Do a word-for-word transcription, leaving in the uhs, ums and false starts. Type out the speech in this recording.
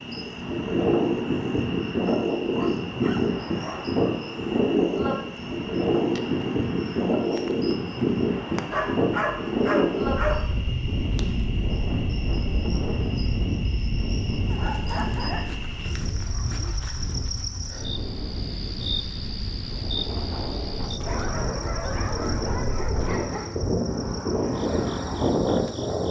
(no speech)